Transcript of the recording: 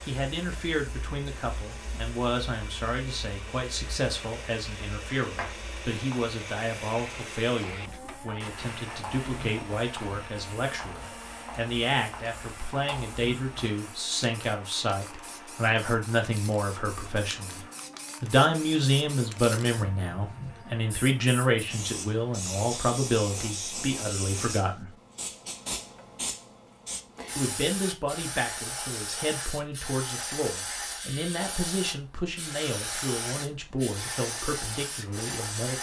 He had interfered between the couple and was, I am sorry to say, quite successful as an interferer, but he was a diabolical failure when he attempted to duplicate White's work as a lecturer, and the act, after playing a date or two, sank out of sight, and I have heard nothing more of her professionally. The Dime Museum is but a memory now, and in 3 generations it will, in all probability, be utterly forgotten. He would bend his body backwards with his head pointed towards the floor, and in that position push a nail through a 1-inch board held perpendicularly in metal